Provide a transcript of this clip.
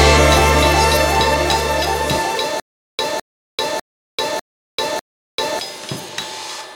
(no speech)